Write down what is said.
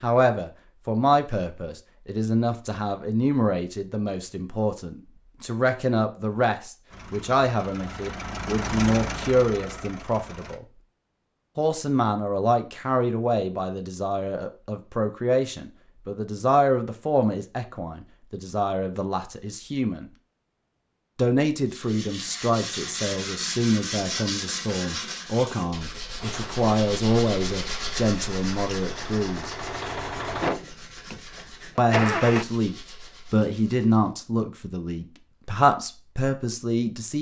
However, for my purpose, it is enough to have enumerated the most important. To reckon up the rest, which I have omitted, would be more curious than profitable. Horse and man are alike carried away by the desire of procreation, but the desire of the former is equine, the desire of the latter is human. Donated freedom strikes its sails as soon as there comes a storm or calm. It requires always a gentle and moderate breeze. Where his boat leaked, but he did not look for the leak, perhaps purposely deceiving